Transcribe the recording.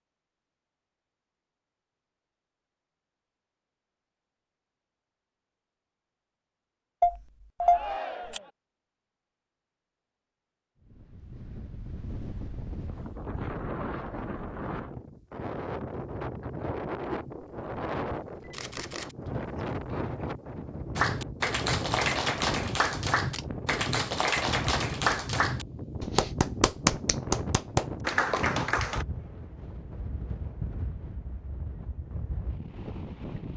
(no speech)